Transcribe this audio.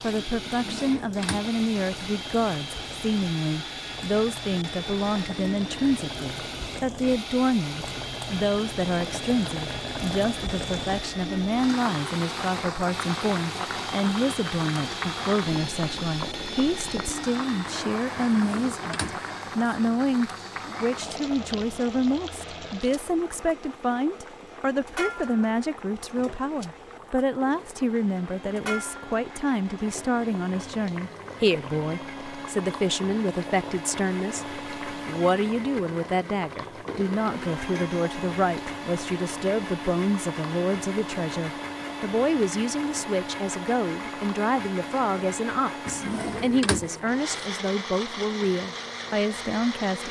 For the perfection of the heaven and the earth regards, seemingly, those things that belong to them intrinsically, that they adorn them, those that are extrinsic, just as the perfection of a man lies in his proper parts and forms, and his adornment and clothing are such like. He stood still in sheer amazement, not knowing which to rejoice over most, this unexpected find, or the proof of the magic root's real power. But at last he remembered that it was quite time to be starting on his journey. "Here, boy," said the fisherman with affected sternness. "What are you doing with that dagger?" "Do not go through the door to the right, lest you disturb the bones of the lords of the treasure." The boy was using the switch as a goad and driving the frog as an ox, and he was as earnest as though both were real. By his downcast